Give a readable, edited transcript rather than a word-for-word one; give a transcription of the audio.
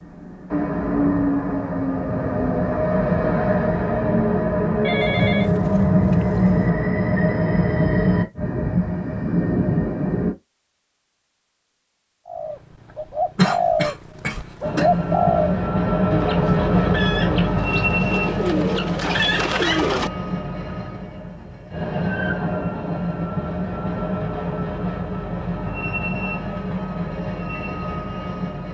(no speech)